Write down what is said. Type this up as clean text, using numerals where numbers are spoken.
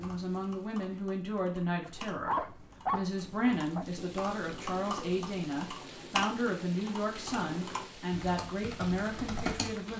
was among the women who endured the Night of Terror. Mrs. Brannan is the daughter of Charles A. Dana, founder of the New York Sun and that great American patriot of liberty,